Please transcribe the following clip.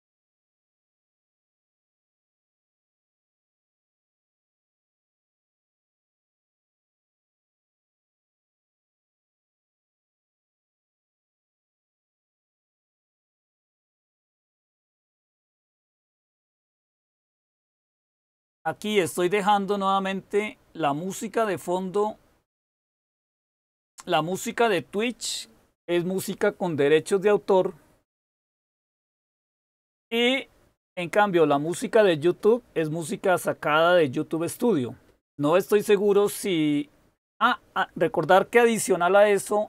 Aquí estoy dejando nuevamente la música de fondo. La música de Twitch es música con derechos de autor. Y en cambio la música de YouTube es música sacada de YouTube Studio. No estoy seguro si... recordar que adicional a eso